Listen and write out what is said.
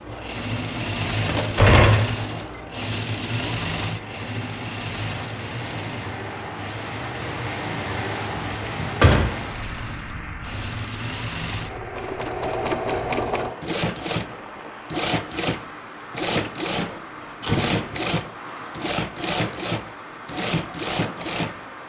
(no speech)